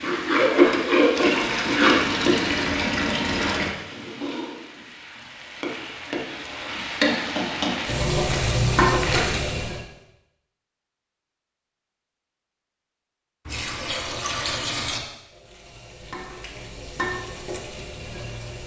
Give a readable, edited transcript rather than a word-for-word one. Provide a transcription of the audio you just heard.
(no speech)